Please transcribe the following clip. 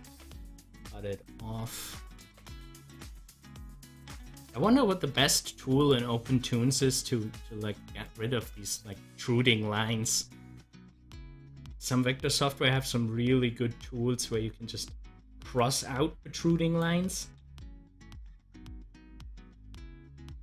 Cut it off. I wonder what the best tool in OpenToonz is to like get rid of these like intruding lines. Some vector software have some really good tools where you can just cross out protruding lines.